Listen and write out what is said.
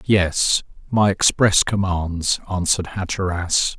"Yes, my express commands," answered Hatteras.